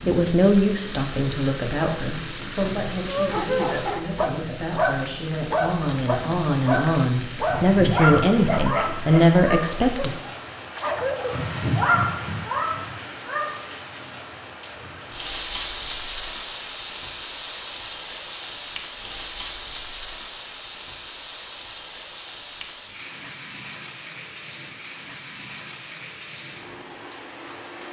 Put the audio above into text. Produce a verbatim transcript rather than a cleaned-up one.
It was no use stopping to look about her, for what had she to do but to look and look about her as she went on and on and on, never seeing anything, and never expecting.